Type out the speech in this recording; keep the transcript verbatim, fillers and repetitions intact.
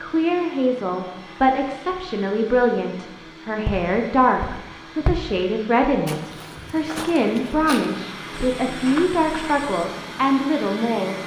clear hazel, but exceptionally brilliant. Her hair dark, with a shade of red in it. Her skin brownish, with a few dark freckles and little moles.